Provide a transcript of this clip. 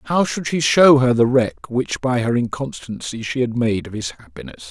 How should she show her the wreck which by her inconstancy she had made of his happiness?